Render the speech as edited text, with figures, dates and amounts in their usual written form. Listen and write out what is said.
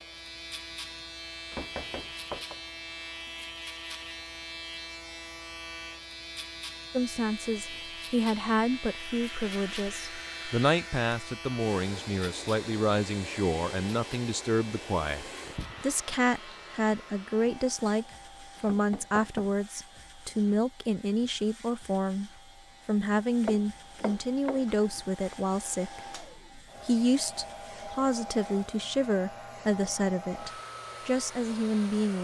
Circumstances, he had had but few privileges. The night passed at the moorings near a slightly rising shore, and nothing disturbed the quiet. This cat had a great dislike, for months afterwards, to milk in any shape or form, from having been continually dosed with it while sick. He used positively to shiver at the sight of it, just as a human being would.